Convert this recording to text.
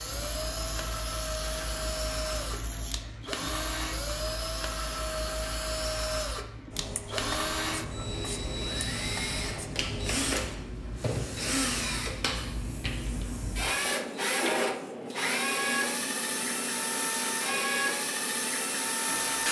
(no speech)